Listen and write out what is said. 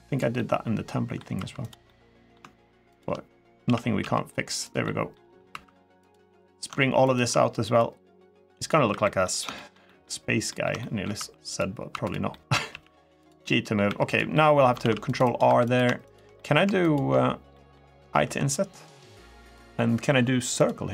I think I did that in the template thing as well. But nothing we can't fix. There we go. Let's bring all of this out as well. It's gonna look like a space guy, I nearly said, but probably not. G to move. Okay, now we'll have to control R there. Can I do I to inset? And can I do circle here?